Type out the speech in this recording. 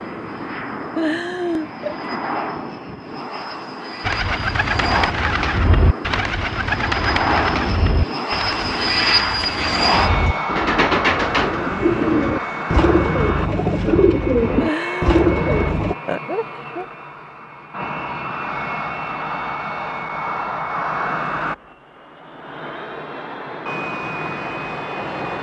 (no speech)